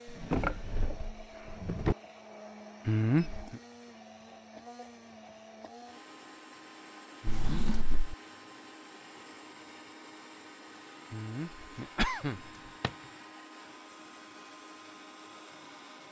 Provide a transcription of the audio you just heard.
Mhm. Mhm.